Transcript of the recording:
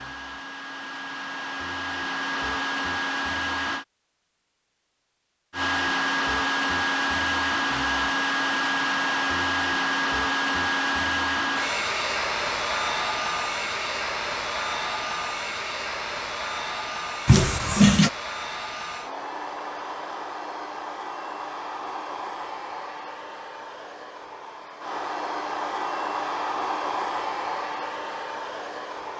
(no speech)